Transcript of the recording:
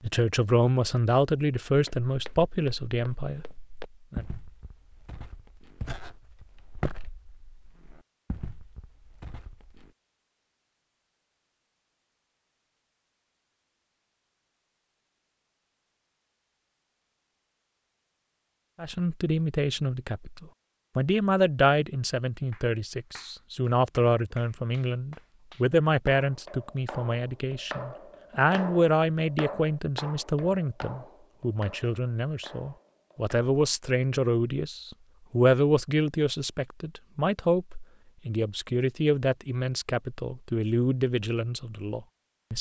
The Church of Rome was undoubtedly the first and most populous of the empire. Passion to the imitation of the capital. My dear mother died in 1736, soon after our return from England, whither my parents took me for my education, and where I made the acquaintance of Mr. Warrington, whom my children never saw. Whatever was strange or odious, whoever was guilty or suspected, might hope, in the obscurity of that immense capital, to elude the vigilance of the law.